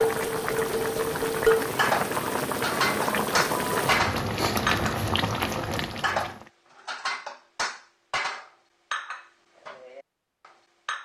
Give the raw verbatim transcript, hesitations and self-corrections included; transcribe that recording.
(no speech)